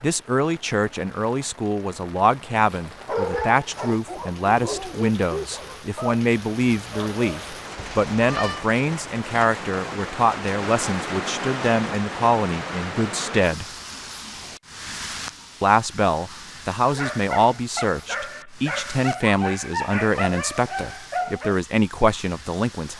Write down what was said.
This early church and early school was a log cabin with a thatched roof and latticed windows, if one may believe the relief. But men of brains and character were taught there lessons which stood them and the colony in good stead. Last bell, the houses may all be searched. Each 10 families is under an inspector. If there is any question of delinquents,